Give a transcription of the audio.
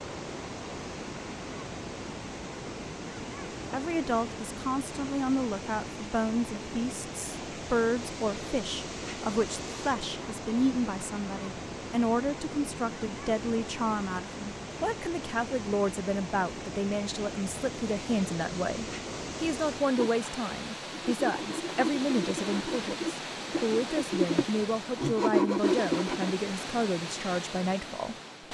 Every adult is constantly on the lookout for bones of beasts, birds, or fish of which the flesh has been eaten by somebody, in order to construct a deadly charm out of them. What can the Catholic lords have been about that they managed to let them slip through their hands in that way? He is not one to waste time. Besides, every minute is of importance. The Lucas Wind may well hope to arrive in Bordeaux in time to get his cargo discharged by nightfall.